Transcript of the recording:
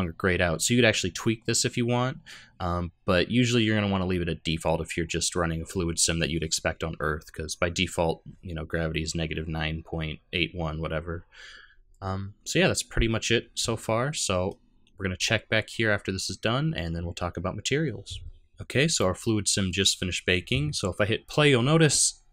grayed out. So you could actually tweak this if you want, but usually you're going to want to leave it at default if you're just running a fluid sim that you'd expect on Earth, because by default, you know, gravity is negative 9.81, whatever. So yeah, that's pretty much it so far. So we're going to check back here after this is done, and then we'll talk about materials. Okay, so our fluid sim just finished baking. So if I hit play, you'll notice